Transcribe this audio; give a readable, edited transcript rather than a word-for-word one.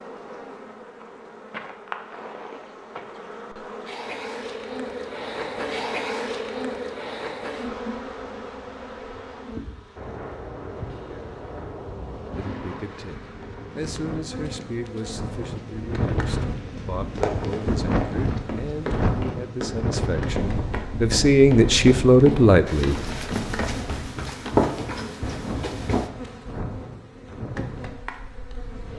As soon as her speed was sufficiently reduced, Bob let go of its anchor, and he had the satisfaction of seeing that she floated lightly.